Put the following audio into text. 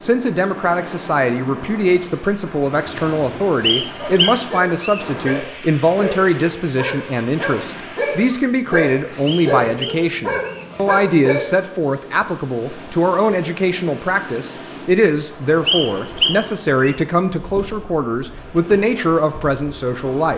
Since a democratic society repudiates the principle of external authority, it must find a substitute in voluntary disposition and interest. These can be created only by education. Ideas set forth applicable to our own educational practice, it is, therefore, necessary to come to closer quarters with the nature of present social life.